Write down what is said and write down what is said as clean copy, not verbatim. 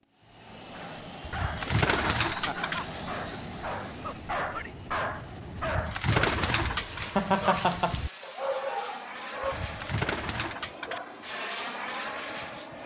(no speech)